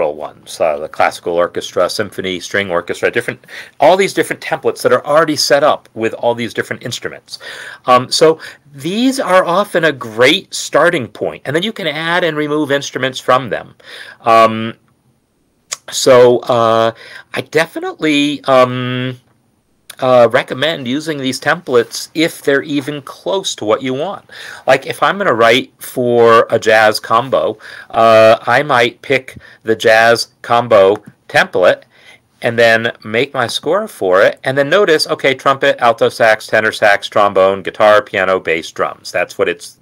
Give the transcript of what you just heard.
ones, the classical orchestra, symphony, string orchestra, all these different templates that are already set up with all these different instruments. So these are often a great starting point, and then you can add and remove instruments from them. So I definitely recommend using these templates if they're even close to what you want. Like if I'm going to write for a jazz combo, I might pick the jazz combo template and then make my score for it, and then notice, okay, trumpet, alto sax, tenor sax, trombone, guitar, piano, bass, drums. That's what it's